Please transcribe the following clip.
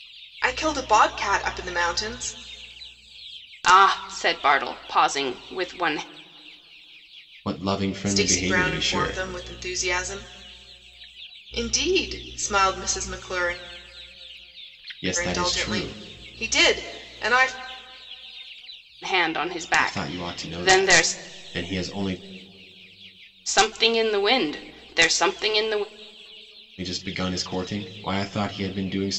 I killed a bobcat up in the mountains." "Ah," said Bartle, pausing with one. "What loving, friendly Stacy behavior Brown informed them with enthusiasm. "Indeed," smiled Mrs. McClure. "Yes, that is true." "He did, and I hand on his back. I thought you ought to know then that. There's and he has only something in the wind. There's something in the wind. He just begun his courting? Why, I thought he had been doing